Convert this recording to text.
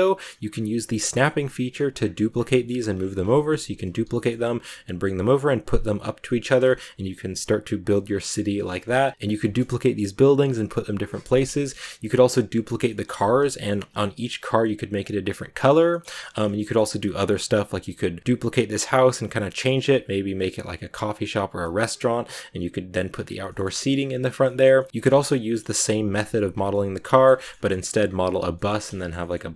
You can use the snapping feature to duplicate these and move them over, so you can duplicate them and bring them over and put them up to each other, and you can start to build your city like that. And you could duplicate these buildings and put them different places. You could also duplicate the cars, and on each car you could make it a different color. You could also do other stuff, like you could duplicate this house and kind of change it, maybe make it like a coffee shop or a restaurant, and you could then put the outdoor seating in the front there. You could also use the same method of modeling the car, but instead model a bus and then have like a